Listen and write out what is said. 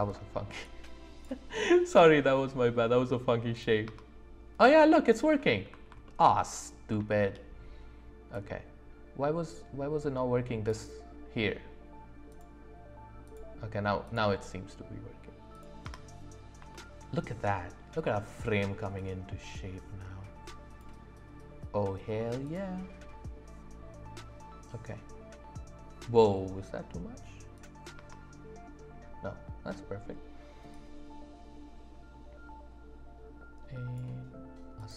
That was a funky... Sorry, that was my bad. That was a funky shape. Oh yeah, look, it's working. Ah, stupid. Okay. Why was it not working this here? Okay, now it seems to be working. Look at that. Look at our frame coming into shape now. Oh, hell yeah. Okay. Whoa, is that too much? No, that's perfect. And